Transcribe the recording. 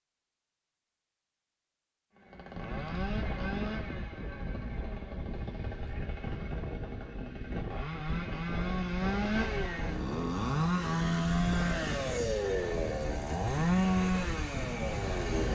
(no speech)